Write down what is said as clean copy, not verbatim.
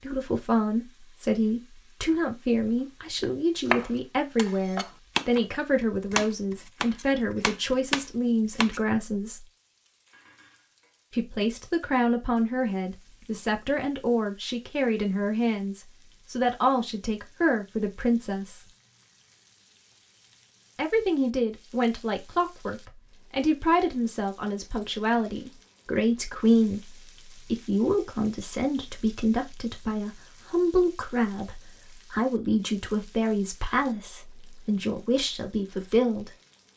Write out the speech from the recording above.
"Beautiful Fawn," said he, "do not fear me. I shall lead you with me everywhere." Then he covered her with roses, and fed her with the choicest leaves and grasses. He placed the crown upon her head, the sceptre and orb she carried in her hands, so that all should take her for the Princess. Everything he did went like clockwork, and he prided himself on his punctuality. "Great Queen, if you will condescend to be conducted by a humble crab, I will lead you to a fairy's palace, and your wish shall be fulfilled."